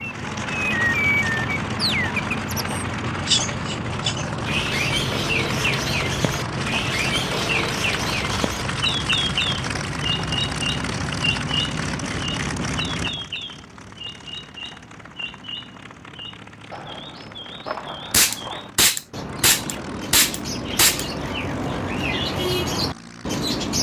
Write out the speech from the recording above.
(no speech)